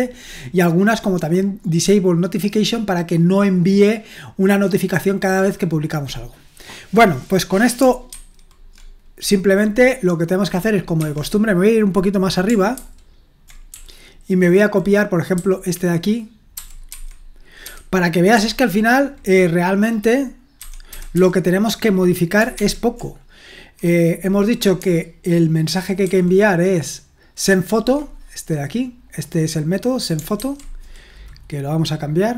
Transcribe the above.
y algunas como también Disable Notification para que no envíe una notificación cada vez que publicamos algo. Bueno, pues con esto simplemente lo que tenemos que hacer es, como de costumbre, me voy a ir un poquito más arriba y me voy a copiar, por ejemplo, este de aquí, para que veas es que al final realmente lo que tenemos que modificar es poco. Hemos dicho que el mensaje que hay que enviar es send photo, este de aquí, este es el método send photo, que lo vamos a cambiar.